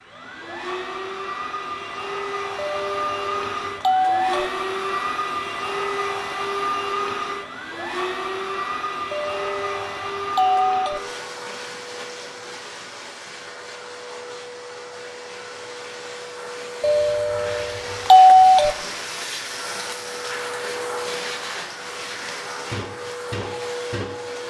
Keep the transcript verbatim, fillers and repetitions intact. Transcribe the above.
(no speech)